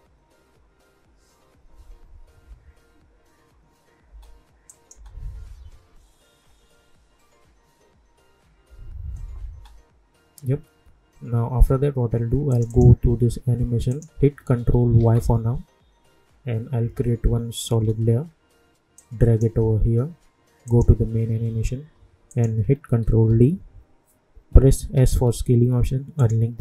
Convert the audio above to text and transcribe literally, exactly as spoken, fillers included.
Yep. Now after that, what I'll do, I'll go to this animation, hit Control Y for now, and I'll create one solid layer, drag it over here, go to the main animation and hit Control D, press S for scaling option, unlink